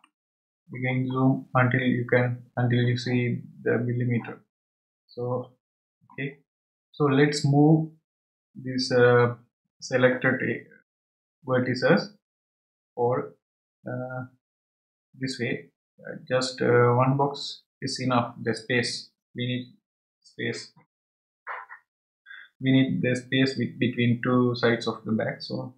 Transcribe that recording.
You can zoom until you see the millimeter. So okay, so let's move this selected vertices or this way. Just one box is enough. The space, we need space. We need the space between two sides of the back. So